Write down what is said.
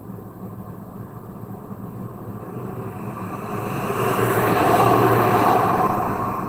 (no speech)